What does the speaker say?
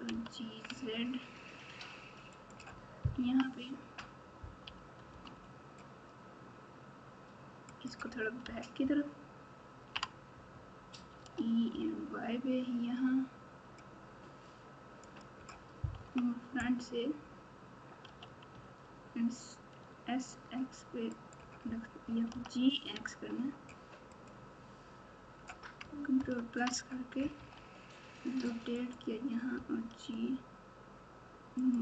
GZ यहाँ पे इसको थोड़ा बैक की तरफ EMY पे यहाँ फ्रंट से SX पे या GX करना, कंट्रोल प्लस करके रोटेट किया यहाँ और G